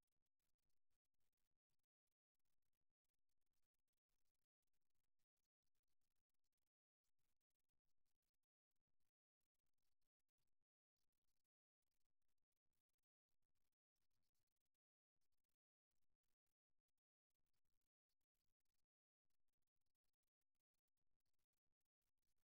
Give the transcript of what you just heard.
(no speech)